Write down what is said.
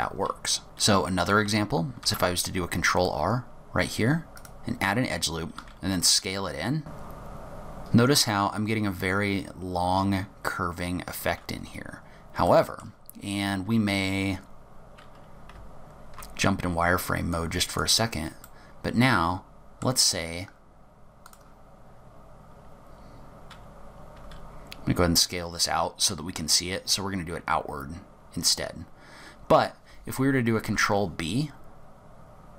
that works. So another example is if I was to do a Control-R right here and add an edge loop and then scale it in. Notice how I'm getting a very long curving effect in here. However, and we may jump in wireframe mode just for a second, but now let's say, I'm going to go ahead and scale this out so that we can see it. So we're going to do it outward instead. But if we were to do a Control-B